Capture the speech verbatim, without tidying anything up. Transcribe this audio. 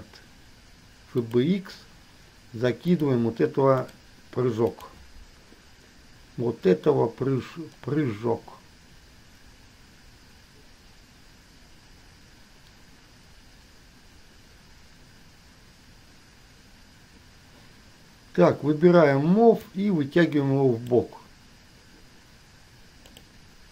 эф бэ икс, закидываем вот этого прыжок. Вот этого прыж, прыжок. Так, выбираем мов и вытягиваем его в бок.